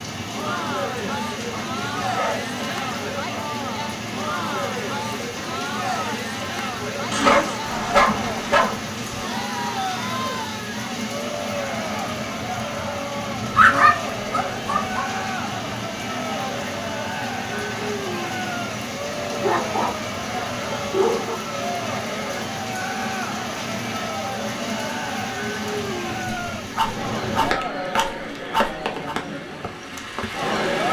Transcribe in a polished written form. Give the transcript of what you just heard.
(no speech)